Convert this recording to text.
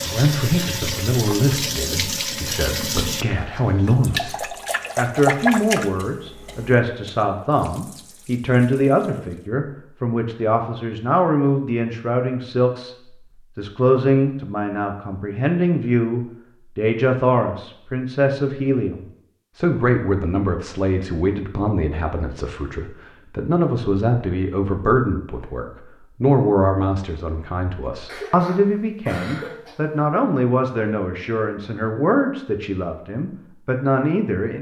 That's great, it's a little list, David, he said, but gad, how enormous. After a few more words, addressed to Sao Thom, he turned to the other figure, from which the officers now removed the enshrouding silks, disclosing to my now comprehending view Dejah Thoris, Princess of Helium. So great were the number of slaves who waited upon the inhabitants of Phutra, that none of us was apt to be overburdened with work, nor were our masters unkind to us. Positive he became that not only was there no assurance in her words that she loved him, but none either in